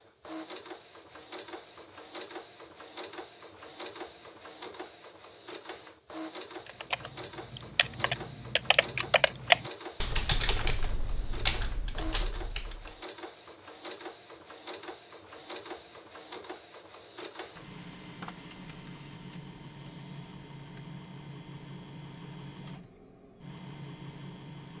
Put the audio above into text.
(no speech)